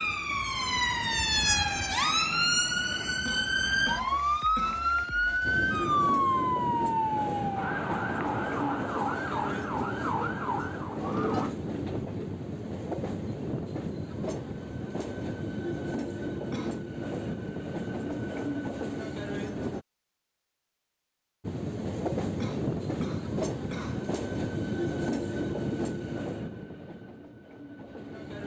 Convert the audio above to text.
(no speech)